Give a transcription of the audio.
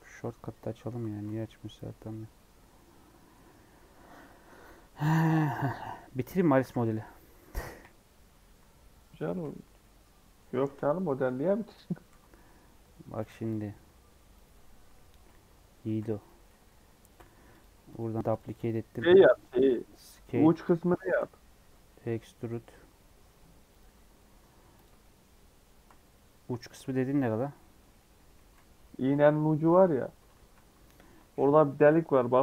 Shortcut'ta açalım ya. Niye açmışlar zaten? Bitireyim mi Aris modeli? Canım. Yok canım, model niye bitirsin? Bak şimdi. İyiydi o. Buradan duplicate ettim. Şey yap. Uç kısmını yap. Extrude. Uç kısmı dediğin ne kadar? İğnenin ucu var ya. Orada bir delik var. Bak.